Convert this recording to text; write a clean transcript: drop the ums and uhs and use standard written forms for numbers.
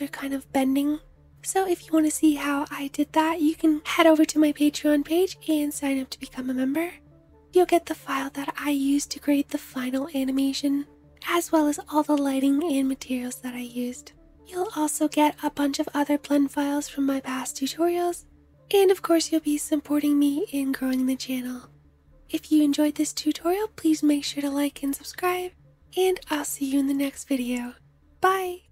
they're kind of bending. So if you want to see how I did that, you can head over to my Patreon page and sign up to become a member. You'll get the file that I used to create the final animation, as well as all the lighting and materials that I used. You'll also get a bunch of other blend files from my past tutorials, and of course you'll be supporting me in growing the channel. If you enjoyed this tutorial, please make sure to like and subscribe, and I'll see you in the next video. Bye!